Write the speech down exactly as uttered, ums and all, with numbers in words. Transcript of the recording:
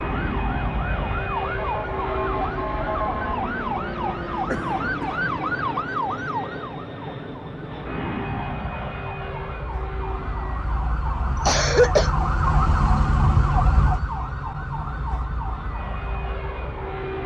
(no speech)